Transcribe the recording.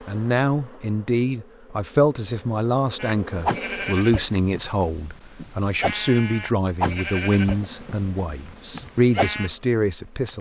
And now, indeed, I felt as if my last anchor were loosening its hold, and I should soon be driving with the winds and waves. Read this mysterious epistle